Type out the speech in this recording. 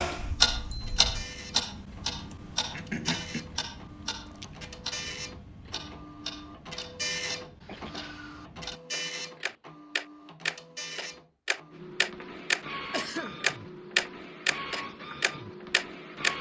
(no speech)